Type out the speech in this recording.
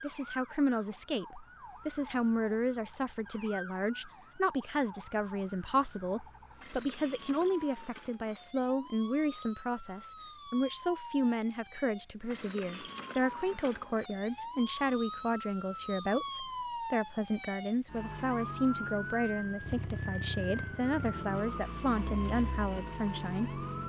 This is how criminals escape. This is how murderers are suffered to be at large, not because discovery is impossible, but because it can only be effected by a slow and wearisome process in which so few men have courage to persevere. There are quaint old courtyards and shadowy quadrangles hereabouts. There are pleasant gardens where the flowers seem to grow brighter in the sanctified shade than other flowers that flaunt in the unhallowed sunshine.